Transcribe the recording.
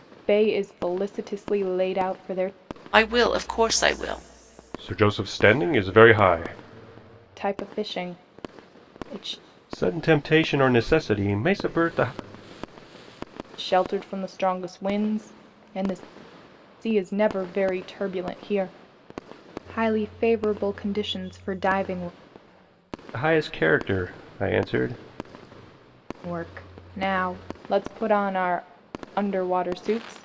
Bay is felicitously laid out for their... I will, of course I will. Sir Joseph's standing is very high. Type of fishing. Sudden temptation or necessity may subvert the... Sheltered from the strongest winds, and the sea is never very turbulent here. Highly favorable conditions for diving. The highest character, I answered. Work. Now, let's put on our underwater suits